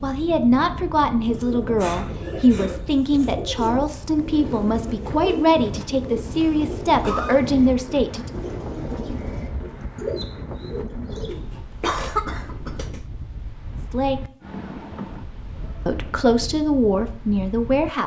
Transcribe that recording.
While he had not forgotten his little girl, he was thinking that Charleston people must be quite ready to take the serious step of urging their state to... Slake, close to the wharf near the warehouse.